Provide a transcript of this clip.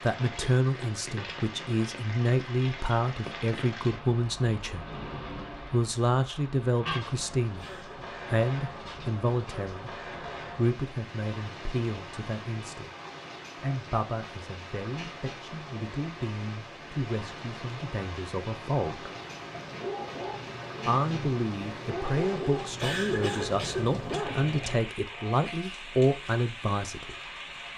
that maternal instinct which is innately part of every good woman's nature, was largely developed in Christina, and, involuntarily, Rupert had made an appeal to that instinct. And Baba is a very affectionate little being to rescue from the dangers of a fog. I believe the prayer book strongly urges us not to undertake it lightly or unadvisedly.